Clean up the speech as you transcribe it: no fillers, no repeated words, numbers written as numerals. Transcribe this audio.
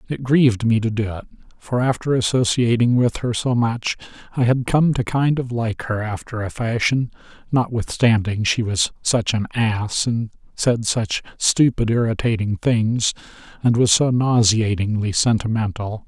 It grieved me to do it, for after associating with her so much, I had come to kind of like her after a fashion, notwithstanding she was such an ass and said such stupid, irritating things, and was so nauseatingly sentimental.